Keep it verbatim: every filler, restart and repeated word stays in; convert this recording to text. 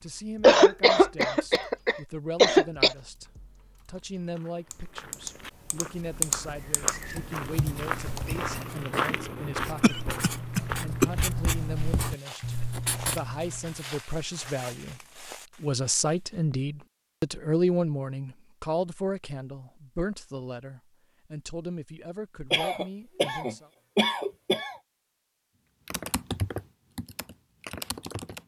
To see him at work on his desk, with the relish of an artist, touching them like pictures, looking at them sideways, taking weighty notes of dates and events in his pocketbook, and contemplating them when finished, with a high sense of their precious value, was a sight indeed. It early one morning, called for a candle, burnt the letter, and told him if he ever could write me and himself.